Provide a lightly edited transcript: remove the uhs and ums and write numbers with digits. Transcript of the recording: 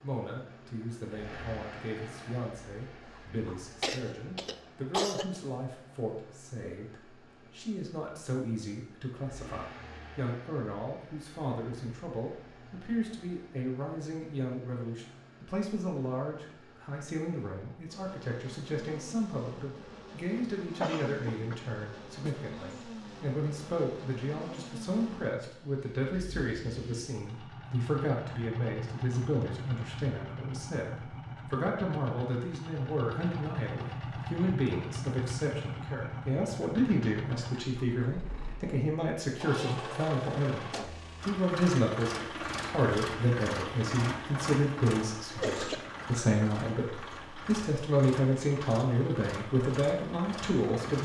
Mona, to use the name Howard gave his fiancée, Billy's surgeon, the girl whose life Fort saved. She is not so easy to classify. Young Ernal, whose father is in trouble, appears to be a rising young revolution. The place was a large, high-ceilinged room, its architecture suggesting some poet who gazed at each of the other eight in turn significantly. And when he spoke, the geologist was so impressed with the deadly seriousness of the scene, he forgot to be amazed at his ability to understand what was said, forgot to marvel that these men were undeniably human beings of exceptional character. Yes, what did he do? Asked the chief eagerly, thinking he might secure some valuable evidence. He rubbed his knuckles harder than ever as he considered Billy's suggestion. The same line, but his testimony having seen Tom near the bank with a bag of live tools